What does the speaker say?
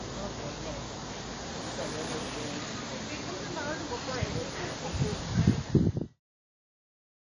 (no speech)